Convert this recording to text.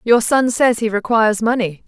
Your son says he requires money.